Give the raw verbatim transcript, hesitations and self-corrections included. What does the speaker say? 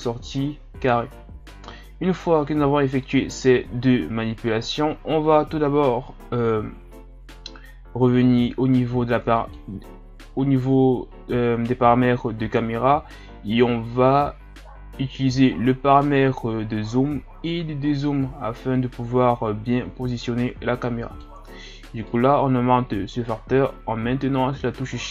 sortie carré. Une fois que nous avons effectué ces deux manipulations, on va tout d'abord euh, revenir au niveau, de la par... au niveau euh, des paramètres de caméra et on va utiliser le paramètre de zoom et de dézoom afin de pouvoir bien positionner la caméra. Du coup là on augmente ce facteur en maintenant sur la touche